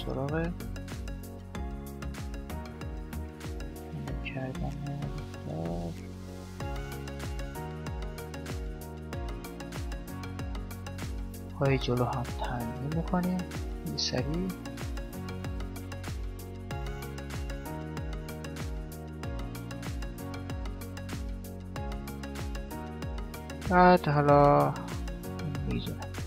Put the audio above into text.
سراغ کردن پای جلو هم تنظیم میکنیم یه سریع. بعد حالا میزونه